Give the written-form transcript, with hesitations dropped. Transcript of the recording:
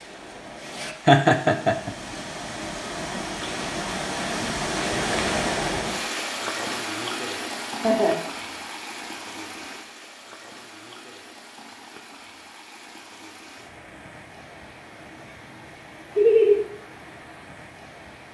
(no speech)